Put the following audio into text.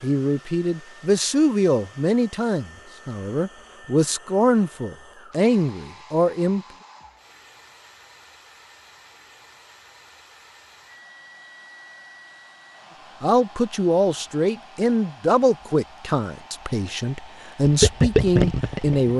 He repeated Vesuvio many times, however, with scornful, angry, or I'll put you all straight in double quick time, patient, and speaking in a